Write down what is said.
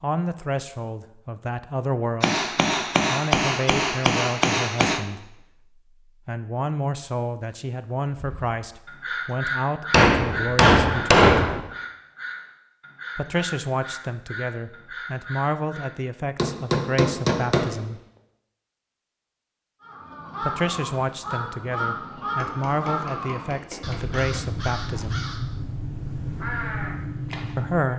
On the threshold of that other world, Anna conveyed farewell to her husband, and one more soul that she had won for Christ went out into a glorious eternity. Patricius watched them together and marveled at the effects of the grace of baptism. Patricius watched them together and marveled at the effects of the grace of baptism. For her,